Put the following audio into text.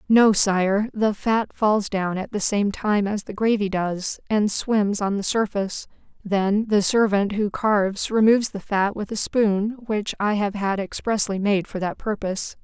No, sire, the fat falls down at the same time as the gravy does, and swims on the surface. Then the servant who carves removes the fat with a spoon, which I have had expressly made for that purpose.